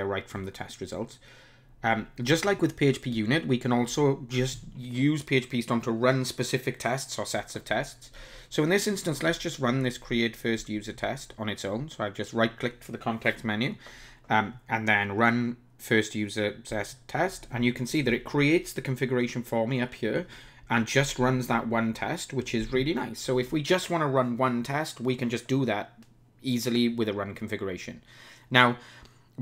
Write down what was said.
right from the test results. Just like with PHP Unit, we can also just use PHP Storm to run specific tests or sets of tests. So in this instance, let's just run this create first user test on its own. So I've just right-clicked for the context menu and then run first user test. And you can see that it creates the configuration for me up here and just runs that one test, which is really nice. So if we just want to run one test, we can just do that easily with a run configuration. Now,